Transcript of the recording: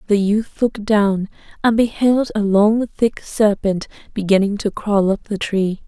The youth looked down and beheld a long, thick serpent beginning to crawl up the tree.